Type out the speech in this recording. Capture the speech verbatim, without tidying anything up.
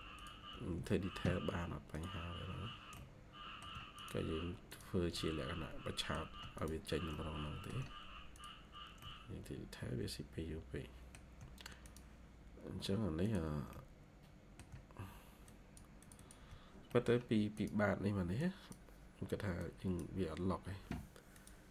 thời detail ba là bánh hà cái gì phơi chia lại lại bắt chào ở bên trên nó bằng năng thế thì thấy basic pê u pê chắc là lấy là bắt tới pi pi bạn đây mà đấy cái thà chừng việc lọc này